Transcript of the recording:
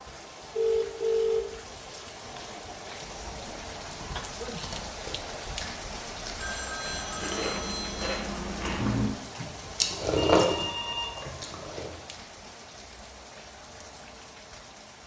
(no speech)